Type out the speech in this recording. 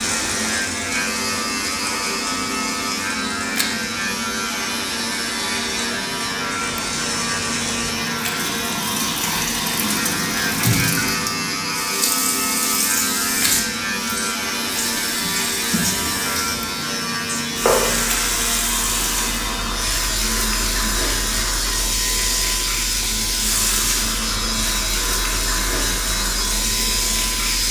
(no speech)